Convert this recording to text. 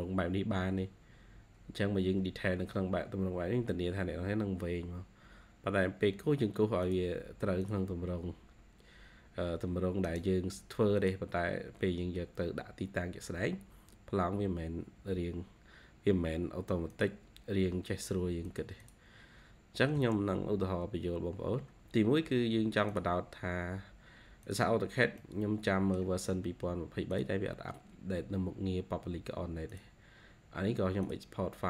bài đi ba này chẳng mà dừng detail nó không bạn tụi mình phải những tình địa thay để nó thấy năng về mà và tại vì có những câu hỏi về từ không tụi mình đại dương thưa đây và tại vì những việc từ đã ti tan cái đấy lòng vì mình riêng vì mình automatic riêng chạy rồi những cái chẳng nhầm năng ô tô bây giờ bằng ớt thì mỗi cứ dương trong và đào thà sao được hết nhầm chạm mở và sân bị bọn phải bấy đại việt áp để là một nghề public on này đây anh ấy có trong export file